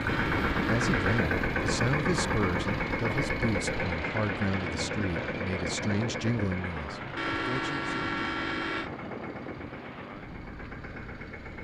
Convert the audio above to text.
As he ran, the sound of his spurs and of his boots upon the hard ground of the street made a strange jingling noise.